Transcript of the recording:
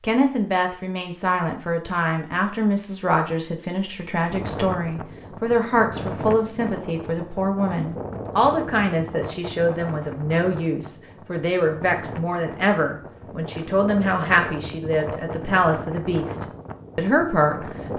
Kenneth and Beth remained silent for a time after Mrs. Rogers had finished her tragic story, for their hearts were full of sympathy for the poor woman. All the kindness that she showed them was of no use, for they were vexed more than ever when she told them how happy she lived at the palace of the Beast. For her part,